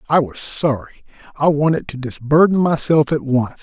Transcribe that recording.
I was sorry. I wanted to disburden myself at once.